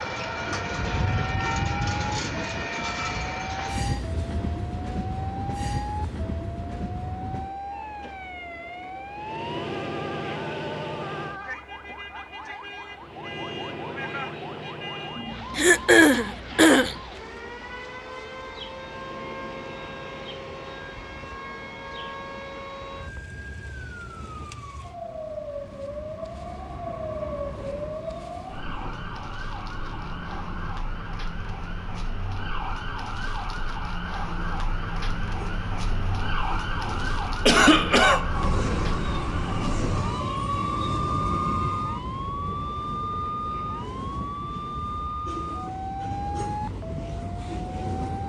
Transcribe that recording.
(no speech)